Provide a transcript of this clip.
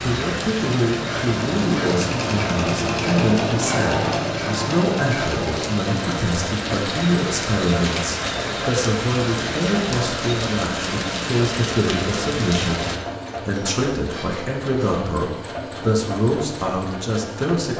Really constantly ask what he said, with no effort to multitask and continue experiments, thus avoided any possible reaction towards the political submission, and treated by every doctor, thus rules out just 36